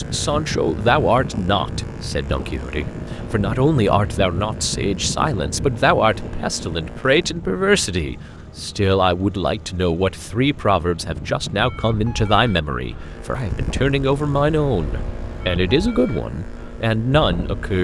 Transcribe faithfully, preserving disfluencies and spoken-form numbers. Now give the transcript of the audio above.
"Sancho, thou art not," said Don Quixote, "for not only art thou not sage silence, but thou art pestilent prate and perversity. Still, I would like to know what three proverbs have just now come into thy memory, for I have been turning over mine own, and it is a good one, and none occur